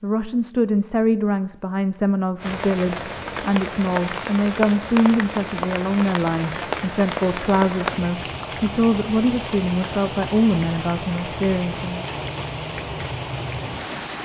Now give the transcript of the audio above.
The Russians stood in serried ranks behind Semyonov's village and its mole, and their guns boomed incessantly along their line and sent forth clouds of smoke. He saw that what he was feeling was felt by all the men about him experiencing it.